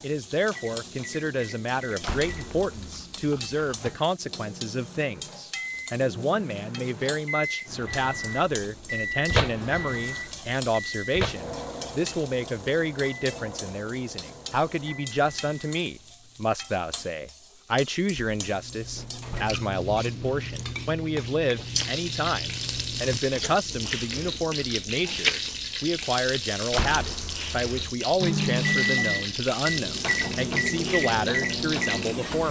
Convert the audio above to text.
It is therefore considered as a matter of great importance to observe the consequences of things. And as one man may very much surpass another in attention and memory and observation, this will make a very great difference in their reasoning. How could ye be just unto me, must thou say? I choose your injustice as my allotted portion. When we have lived any time and have been accustomed to the uniformity of nature, we acquire a general habit, by which we always transfer the known to the unknown, and conceive the latter to resemble the former.